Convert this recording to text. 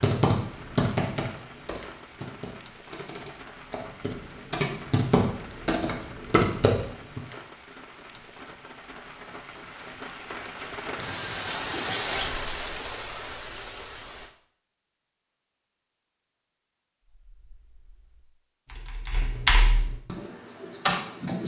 (no speech)